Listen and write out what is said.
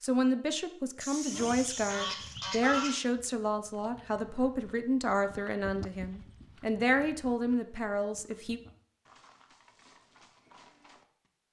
So when the bishop was come to Joyous-Gard, there he showed Sir Launcelot how the Pope had written to Arthur and unto him, and there he told him the perils if he